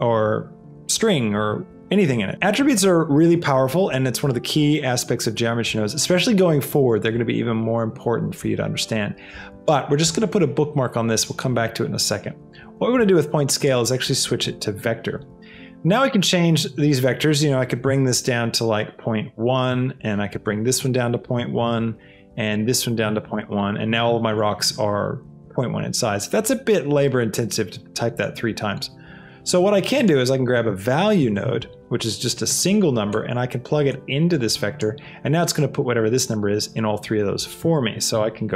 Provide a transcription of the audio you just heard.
or string or anything in it. Attributes are really powerful, and it's one of the key aspects of geometry nodes, especially going forward. They're going to be even more important for you to understand. But we're just going to put a bookmark on this. We'll come back to it in a second. What we're going to do with point scale is actually switch it to vector. Now I can change these vectors. You know, I could bring this down to like 0.1, and I could bring this one down to 0.1, and this one down to 0.1, and now all of my rocks are 0.1 in size. That's a bit labor intensive to type that 3 times. So what I can do is I can grab a value node, which is just a single number, and I can plug it into this vector, and now it's going to put whatever this number is in all 3 of those for me. So I can go